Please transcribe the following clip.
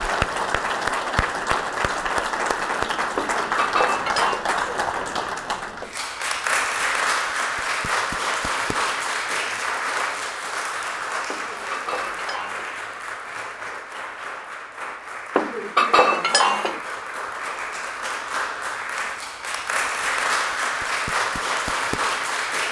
(no speech)